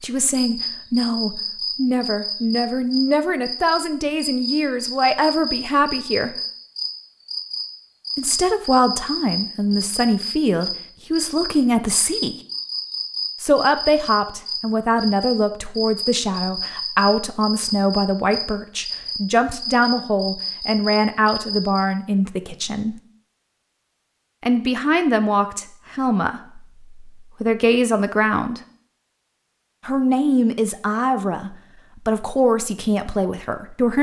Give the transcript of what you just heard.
She was saying, "No, never, never, never in 1,000 days and years will I ever be happy here." Instead of wild thyme and the sunny field, he was looking at the sea. So up they hopped, and without another look towards the shadow, out on the snow by the white birch, jumped down the hole, and ran out of the barn into the kitchen. And behind them walked Helma, with her gaze on the ground. Her name is Ira, but of course you can't play with her.